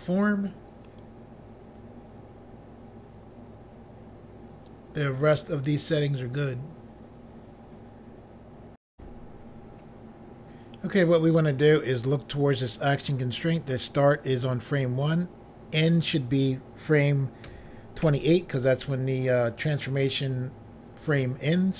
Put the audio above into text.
form. The rest of these settings are good. Okay, what we want to do is look towards this action constraint. The start is on frame 1. End should be frame 28 because that's when the transformation frame ends.